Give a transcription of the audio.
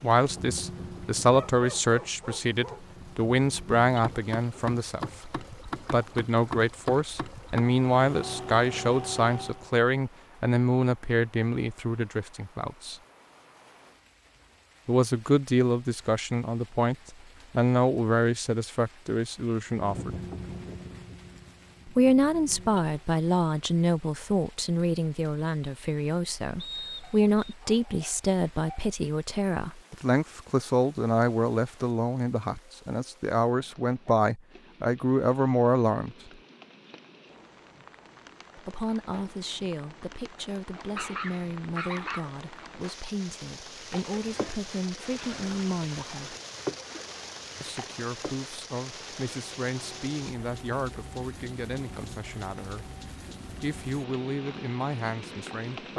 Whilst this desultory search proceeded, the wind sprang up again from the south, but with no great force, and meanwhile the sky showed signs of clearing and the moon appeared dimly through the drifting clouds. There was a good deal of discussion on the point, and no very satisfactory solution offered. We are not inspired by large and noble thoughts in reading the Orlando Furioso. We are not deeply stirred by pity or terror. At length Clissold and I were left alone in the hut, and as the hours went by, I grew ever more alarmed. Upon Arthur's shield, the picture of the Blessed Mary, Mother of God, was painted, in order to put him frequently in mind of her. Secure proofs of Mrs. Rain's being in that yard before we can get any confession out of her. If you will leave it in my hands, Miss Rain,